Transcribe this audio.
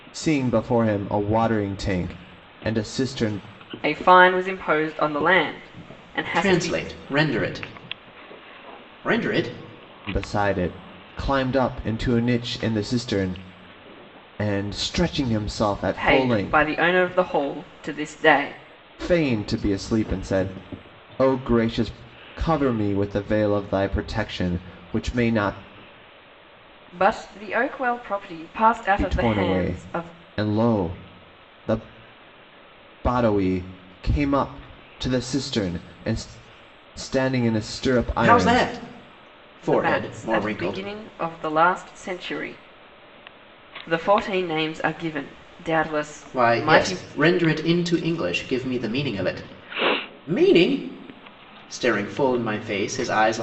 seeing before him a watering tank and a cistern. A fine was imposed on the land, and has Translate. Render it. Render it? Beside it, climbed up into a niche in the cistern, and stretching himself at full length by the owner of the hall to this day, feigned to be asleep, and said, O gracious, cover me with the veil of thy protection, which may not. But the Oakwell property passed out of the hands of. And lo, the Badawi came up to the cistern, and standing in a stirrup iron. How's that? Forehead more wrinkled. At the beginning of the last century. The 14 names are given, doubtless. Why, yes, render it into English, give me the meaning of it. Meaning? Staring full in my face, his eyes